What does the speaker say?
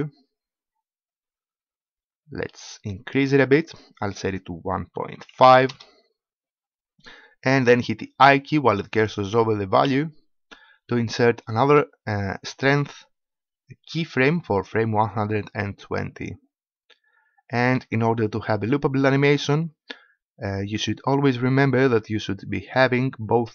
Let's increase it a bit. I'll set it to 1.5 and then hit the I key while the cursor is over the value to insert another strength keyframe for frame 120. And in order to have a loopable animation, you should always remember that you should be having both